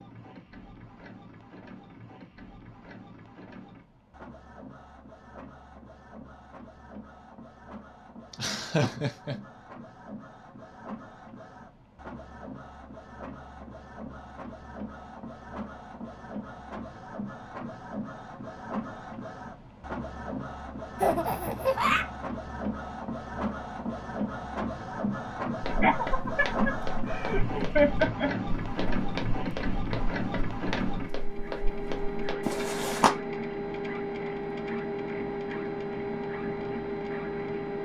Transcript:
(no speech)